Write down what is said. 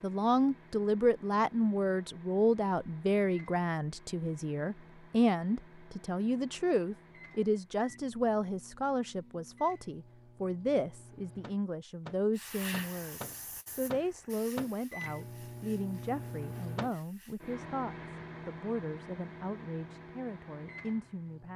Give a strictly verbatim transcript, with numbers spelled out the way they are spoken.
The long, deliberate Latin words rolled out very grand to his ear, and, to tell you the truth, it is just as well his scholarship was faulty, for this is the English of those same words. So they slowly went out, leaving Geoffrey alone with his thoughts, the borders of an outraged territory into New Paris.